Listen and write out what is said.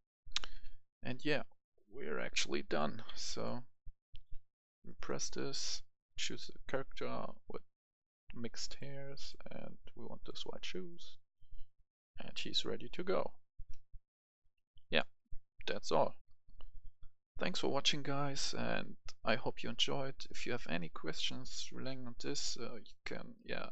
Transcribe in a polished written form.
And yeah, we're actually done. So we press this, choose a character with mixed hairs, and we want those white shoes, and he's ready to go. Yeah, that's all. Thanks for watching, guys, and I hope you enjoyed. If you have any questions relating on this, you can